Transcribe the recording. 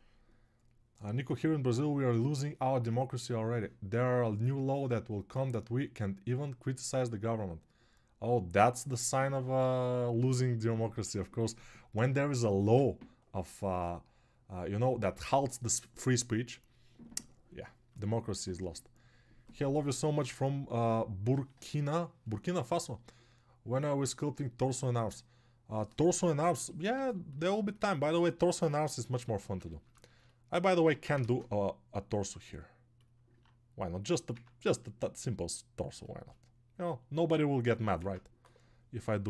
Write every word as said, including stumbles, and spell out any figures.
Uh, Nico, here in Brazil we are losing our democracy already. There are a new law that will come that we can't even criticize the government. Oh, that's the sign of uh, losing democracy, of course. When there is a law of, uh, uh, you know, that halts the free speech, yeah, democracy is lost. Hey, I love you so much from uh, Burkina, Burkina Faso. When are we sculpting torso and arms? Uh, torso and arms, yeah, there will be time. By the way, torso and arms is much more fun to do. I, by the way, can do uh, a torso here. Why not? Just a, just a simple torso, why not? You know, nobody will get mad, right? If I do